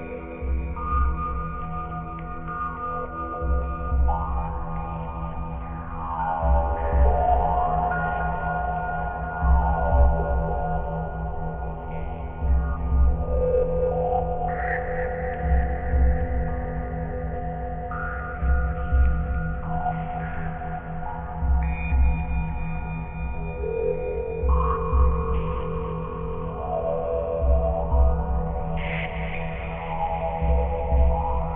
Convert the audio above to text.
(no speech)